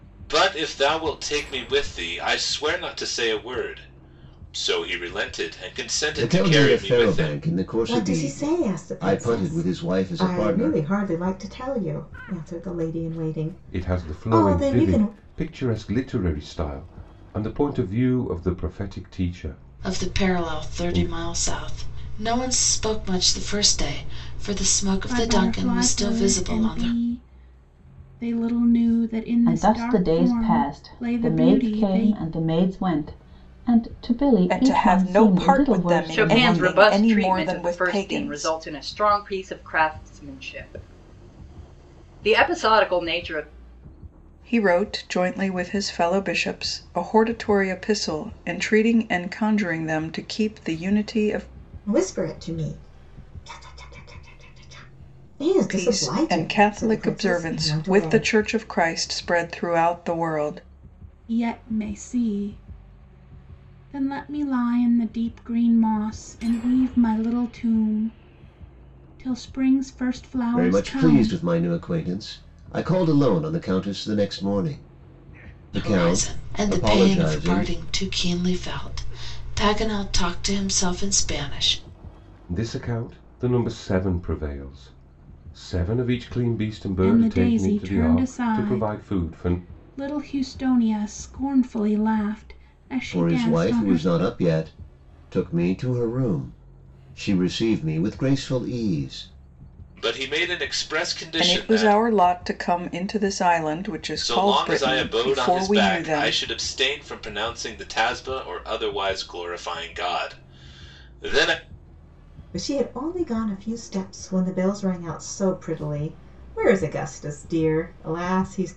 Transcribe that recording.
But if thou wilt take me with thee, I swear not to say a word. So he relented and consented to carry me with him. In the course what does he say? Asked the princess. I parted with his wife as a partner. I really hardly like to tell you, answered the lady-in-waiting. It has the flowing, vivid, picturesque literary style, and the point of view of the prophetic teacher. Of the parallel 30 miles south. No one spoke much the first day, for the smoke of the Duncan was still visible on the... They little knew that in this dark form the days passed. The maids came and the maids went. And to Billy, and to have no part with them in Chopin's robust any treatment more than with first scene results in a strong piece of craftsmanship. The episodical nature of... He wrote, jointly with his fellow bishops, a hortatory epistle, entreating and conjuring them to keep the unity of... Whisper it to me. Peace and Catholic observance with the Church of Christ spread throughout the world. Yet may see... Then let me lie in the deep green moss and weave my little tomb, till spring's first flowers Very much come. Pleased with my new acquaintance, I called alone on the Countess the next morning. The Count, and the pain of parting too keenly felt, Paganel talked to himself in Spanish. In this account, the number 7 prevails. 7 of each clean beast and bird taken into the ark to provide food for... Little Houstonia scornfully laughed. For his wife, who was not up yet, took me to her room. She received me with graceful ease. But he made an express condition and it was our lot to come into this island, which is called Britain, so long as I abode on his back, I should abstain from pronouncing the Tasbah or otherwise glorifying God. Then But she had only gone a few steps when the bells rang out so prettily. Where is Augustus, dear? Alas, he's